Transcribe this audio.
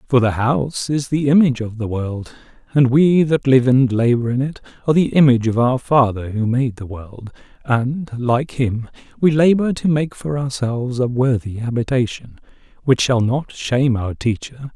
For the house is the image of the world, and we that live and labour in it are the image of our Father who made the world, and, like him, we labour to make for ourselves a worthy habitation, which shall not shame our teacher,